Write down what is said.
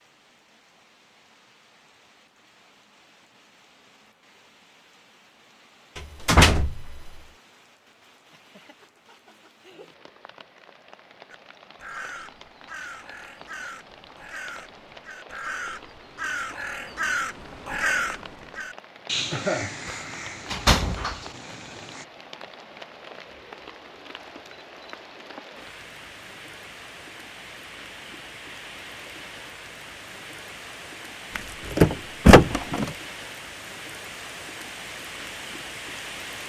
(no speech)